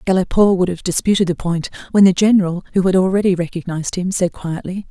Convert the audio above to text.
Galipaud would have disputed the point when the general, who had already recognized him, said quietly,